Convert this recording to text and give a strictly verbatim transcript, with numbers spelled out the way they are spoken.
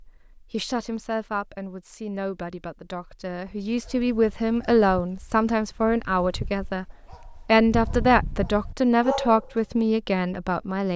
He shut himself up and would see nobody but the doctor, who used to be with him alone, sometimes for an hour together. And after that the doctor never talked with me again about my